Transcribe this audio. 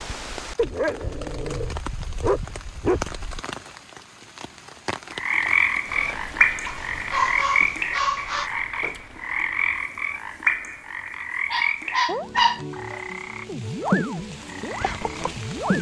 (no speech)